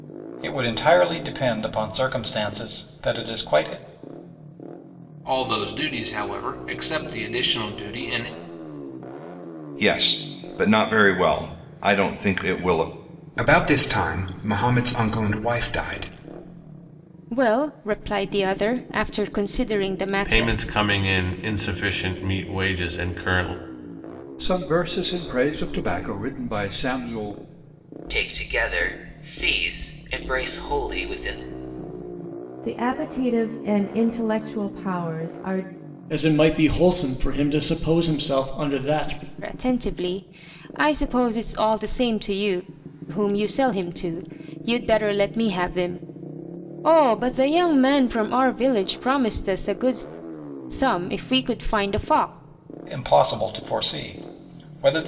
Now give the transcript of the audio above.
It would entirely depend upon circumstances, that it is quite... All those duties, however, except the additional duty in... Yes, but not very well. I don't think it will... About this time, Muhammad's uncle and wife died. Well, replied the other, after considering the matter... Payments coming in, insufficient meet wages, and current... Some verses in praise of tobacco written by Samuel... Take together, seize, embrace wholly within... The appetitive and intellectual powers are... As it might be wholesome for him to suppose himself under that... Attentively, I suppose it's all the same to you, whom you sell him to. You'd better let me have them. Oh, but the young man from our village promised us a good sum if we could find a fox. Impossible to foresee. Whether